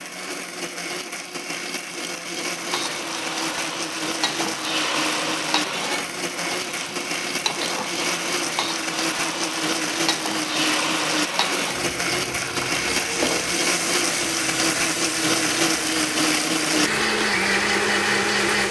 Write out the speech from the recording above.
(no speech)